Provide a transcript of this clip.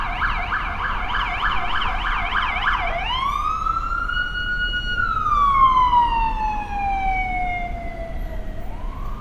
(no speech)